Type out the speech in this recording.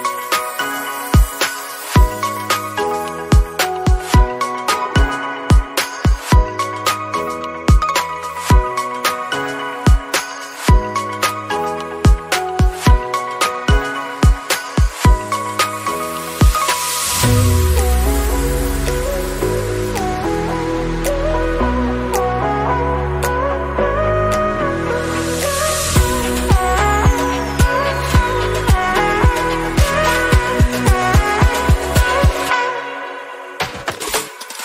(no speech)